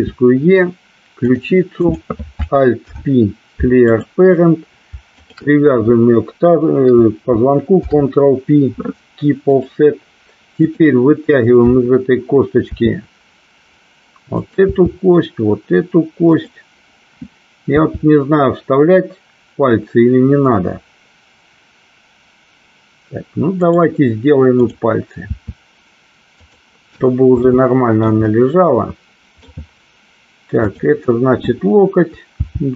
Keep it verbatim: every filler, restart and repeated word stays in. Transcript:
Е, ключицу, Alt-P, Clear Parent, привязываем ее к позвонку, Control-P, Keep Offset. Теперь вытягиваем из этой косточки вот эту кость, вот эту кость. Я вот не знаю, вставлять пальцы или не надо. Так, ну давайте сделаем и пальцы, чтобы уже нормально она лежала. Так, это значит локоть.